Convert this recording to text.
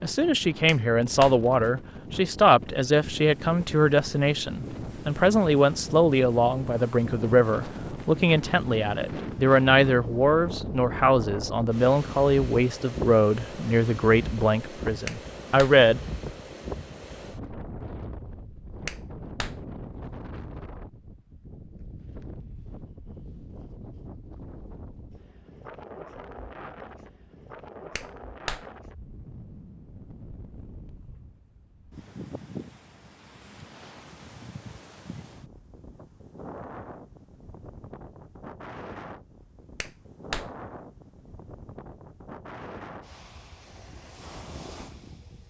As soon as she came here and saw the water, she stopped as if she had come to her destination, and presently went slowly along by the brink of the river, looking intently at it. There were neither wharves nor houses on the melancholy waste of road near the great blank prison. I read,